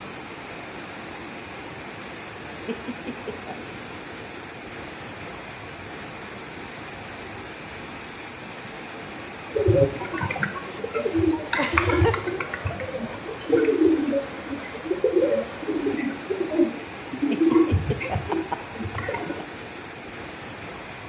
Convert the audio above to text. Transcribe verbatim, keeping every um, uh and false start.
(no speech)